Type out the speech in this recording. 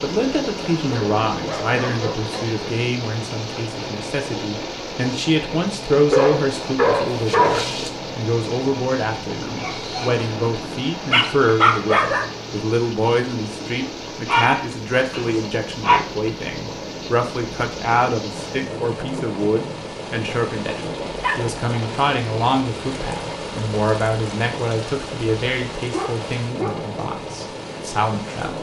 But Linda occasionally arrives, either in the pursuit of game or in some cases necessity, and she at once throws all her scruples overboard, and goes overboard after them, wetting both feet and fur in the river. With little boys in the street, the cat is a dreadfully objectionable plaything, roughly cut out of a stick or piece of wood, and sharpened edged. He was coming trotting along the footpath, and wore about his neck what I took to be a very tasteful thing in a box, sound travel.